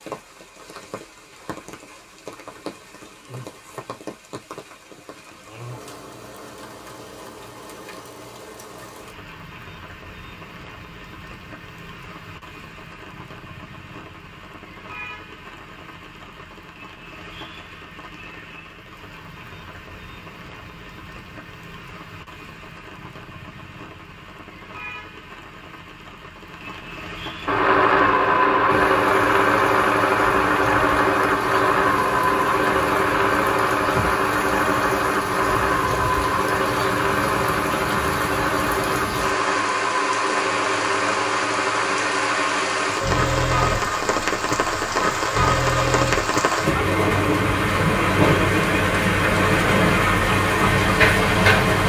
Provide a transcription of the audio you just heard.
(no speech)